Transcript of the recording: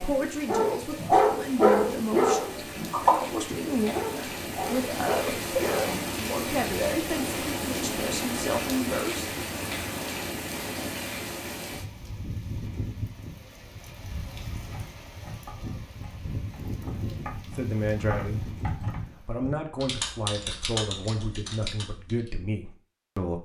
Poetry deals with all and new emotion, almost reading with vocabulary than to express himself in verse. Said the man dryly, but I'm not going to fly a patrol of one who did nothing but good to me.